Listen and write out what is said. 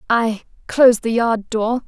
I closed the yard door.